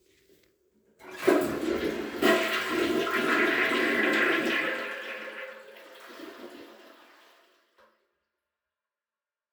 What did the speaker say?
(no speech)